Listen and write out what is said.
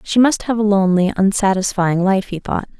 She must have a lonely, unsatisfying life, he thought.